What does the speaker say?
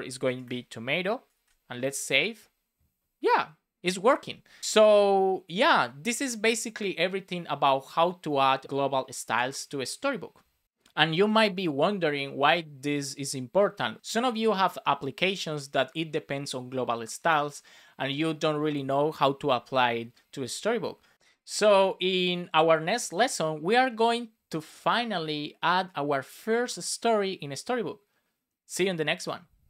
is going to be tomato, and let's save. Yeah, it's working. So yeah, this is basically everything about how to add global styles to a storybook. And you might be wondering why this is important. Some of you have applications that it depends on global styles and you don't really know how to apply it to a storybook. So in our next lesson, we are going to finally add our first story in a storybook. See you in the next one.